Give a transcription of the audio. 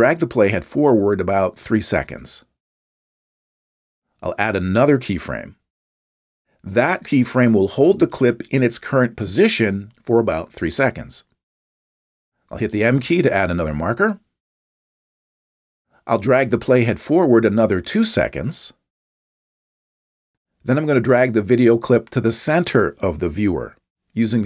Drag the playhead forward about 3 seconds. I'll add another keyframe. That keyframe will hold the clip in its current position for about 3 seconds. I'll hit the M key to add another marker. I'll drag the playhead forward another 2 seconds. Then I'm going to drag the video clip to the center of the viewer using